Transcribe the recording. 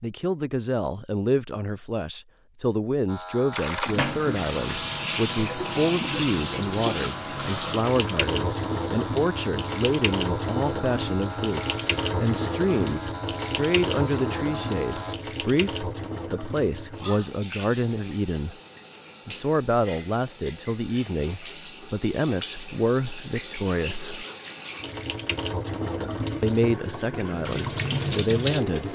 They killed the gazelle and lived on her flesh, till the winds drove them to a third island, which was full of trees and waters, and flower gardens, and orchards laden with all fashion of fruit, and streams strayed under the tree shade. Brief, the place was a Garden of Eden. The sore battle lasted till the evening, but the emmets were victorious. They made a second island, where they landed,